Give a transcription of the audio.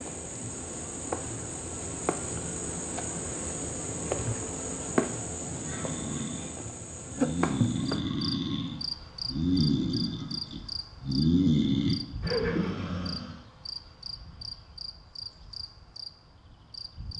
(no speech)